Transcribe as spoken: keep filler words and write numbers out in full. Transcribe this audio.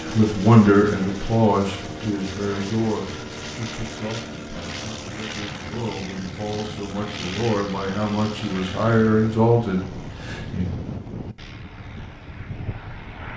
with wonder and applause to his very door. Which was the world when Paul so much the Lord by how much he was higher exalted.